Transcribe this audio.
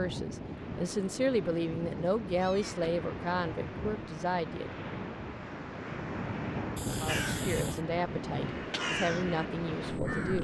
verses, and sincerely believing that no galley slave or convict worked as I did. Out of spirits and appetite, as having nothing useful to do.